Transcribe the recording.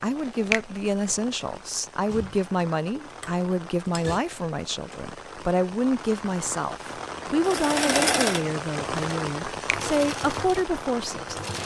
I would give up the essentials. I would give my money. I would give my life for my children. But I wouldn't give myself. We will dine a little earlier, though, I knew. Say, 6:15.